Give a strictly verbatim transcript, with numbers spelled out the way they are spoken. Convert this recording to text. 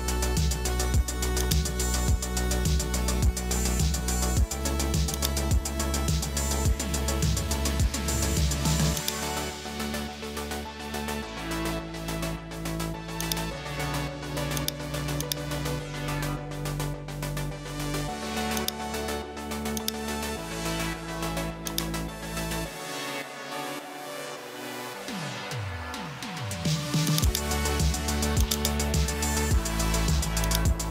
(no speech)